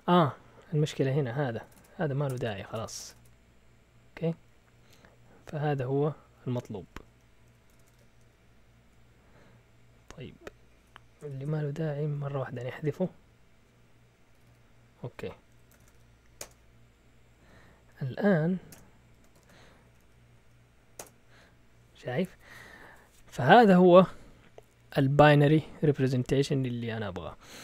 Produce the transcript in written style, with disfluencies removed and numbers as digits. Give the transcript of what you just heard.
المشكلة هنا هذا ما له داعي خلاص. اوكي، فهذا هو المطلوب. طيب اللي ما له داعي مرة واحدة نحذفه. اوكي، الآن شايف؟ فهذا هو الباينري ريبريزنتيشن اللي انا ابغاه.